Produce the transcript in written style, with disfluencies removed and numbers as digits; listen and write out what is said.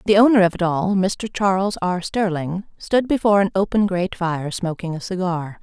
The owner of it all, Mr. Charles R. Sterling, stood before an open grate fire smoking a cigar.